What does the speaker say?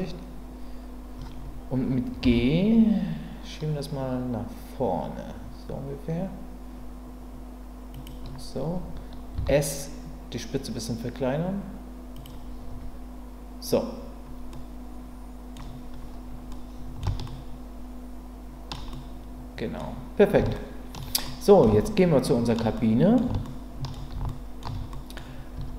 Und mit G schieben wir das mal nach vorne. So ungefähr. So. S, die Spitze ein bisschen verkleinern. So. Genau. Perfekt. So, jetzt gehen wir zu unserer Kabine.